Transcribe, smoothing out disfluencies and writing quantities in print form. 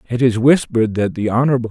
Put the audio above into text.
It is whispered that the Honorable